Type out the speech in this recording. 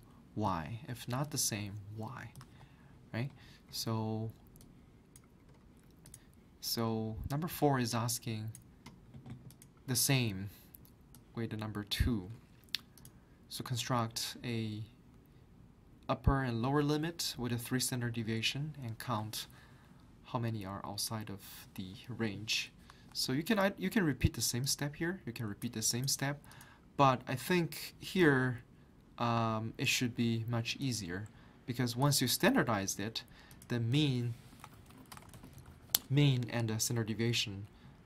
why? If not the same, why? Right? So number 4 is asking the same with the number 2. So construct a upper and lower limit with a 3 standard deviation and count how many are outside of the range. So you can repeat the same step here. You can repeat the same step, but I think here it should be much easier, because once you standardized it, the mean and the standard deviation